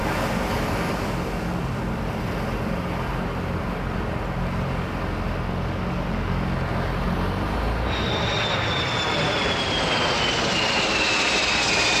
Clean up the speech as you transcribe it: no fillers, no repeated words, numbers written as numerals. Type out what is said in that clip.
(no speech)